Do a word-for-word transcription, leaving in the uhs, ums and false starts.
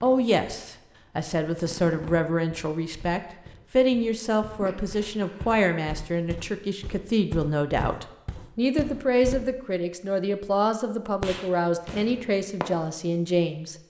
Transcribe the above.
"Oh, yes," I said with a sort of reverential respect. "Fitting yourself for a position of choir master in a Turkish cathedral, no doubt." Neither the praise of the critics nor the applause of the public aroused any trace of jealousy in James.